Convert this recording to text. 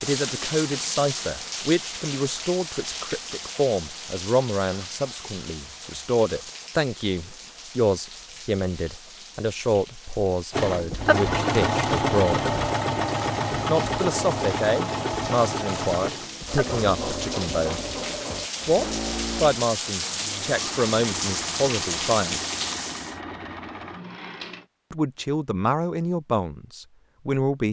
It is a decoded cipher, which can be restored to its cryptic form, as Romran subsequently restored it. Thank you. Yours, he amended, and a short pause followed, in which Dick was brought. Not philosophic, eh? Marston inquired, picking up the chicken bone. What? Cried Marston, checked for a moment in his horrible triumph. It would chill the marrow in your bones. Winner will be